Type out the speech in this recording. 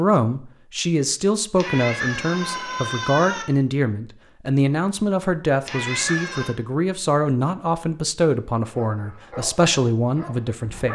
Rome, she is still spoken of in terms of regard and endearment, and the announcement of her death was received with a degree of sorrow not often bestowed upon a foreigner, especially one of a different faith.